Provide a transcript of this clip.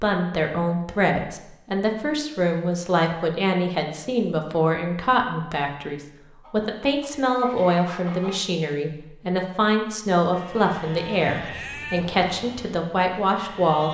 spun their own threads, and the first room was like what Annie had seen before in cotton factories, with a faint smell of oil from the machinery, and a fine snow of fluff in the air; and catching to the whitewashed walls